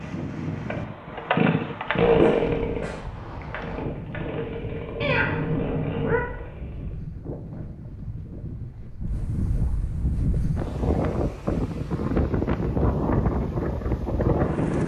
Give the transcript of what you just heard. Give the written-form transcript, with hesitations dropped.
(no speech)